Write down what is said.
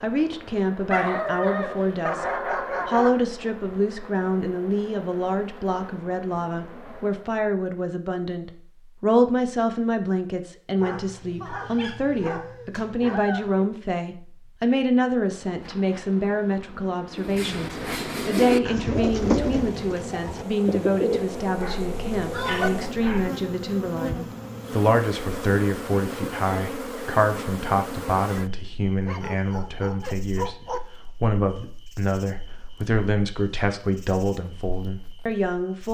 I reached camp about an hour before dusk, hollowed a strip of loose ground in the lee of a large block of red lava where firewood was abundant, rolled myself in my blankets, and went to sleep. On the 30th, accompanied by Jerome Fay, I made another ascent to make some barometrical observations, the day intervening between the two ascents being devoted to establishing a camp on the extreme edge of the timberline. The largest were 30 or 40 feet high, carved from top to bottom into human and animal totem figures, one above another, with their limbs grotesquely doubled and folded. Young, full